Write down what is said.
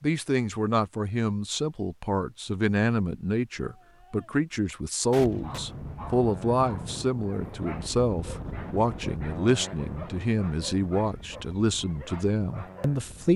These things were not for him simple parts of inanimate nature, but creatures with souls, full of life similar to himself, watching and listening to him as he watched and listened to them. And the fleet